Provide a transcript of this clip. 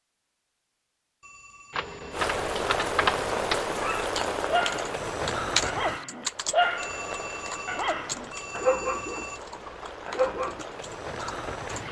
(no speech)